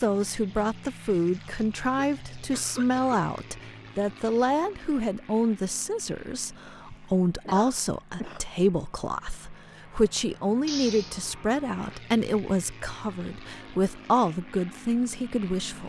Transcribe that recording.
those who brought the food contrived to smell out that the lad who had owned the scissors owned also a tablecloth, which he only needed to spread out, and it was covered with all the good things he could wish for.